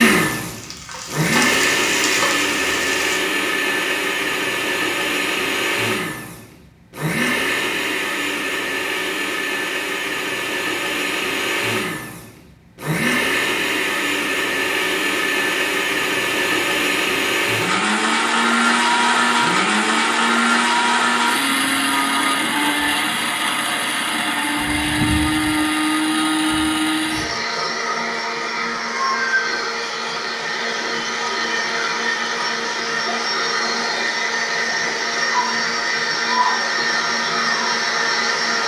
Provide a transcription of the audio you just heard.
(no speech)